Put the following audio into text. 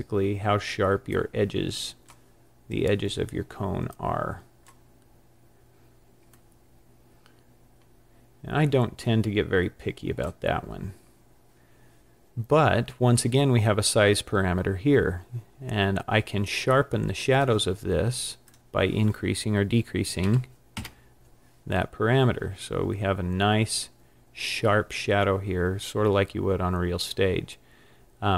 basically how sharp your edges, the edges of your cone are. And I don't tend to get very picky about that one. But once again, we have a size parameter here, and I can sharpen the shadows of this by increasing or decreasing that parameter. So we have a nice sharp shadow here, sort of like you would on a real stage.